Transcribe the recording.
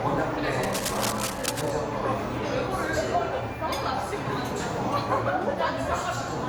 (no speech)